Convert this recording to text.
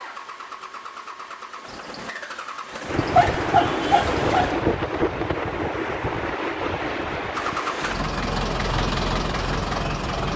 (no speech)